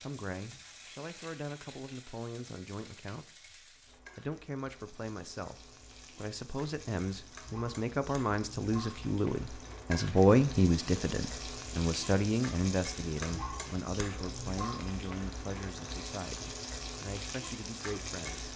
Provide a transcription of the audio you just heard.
I'm Gray. Shall I throw down a couple of Napoleons on joint account? I don't care much for play myself, but I suppose at Ems we must make up our minds to lose a few louis. As a boy, he was diffident, and was studying and investigating when others were playing and enjoying the pleasures of society, and I expect you to be great friends.